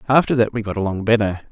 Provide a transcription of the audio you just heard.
After that we got along better,